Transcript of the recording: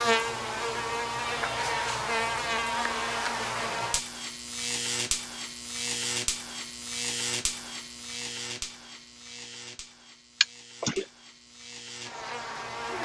(no speech)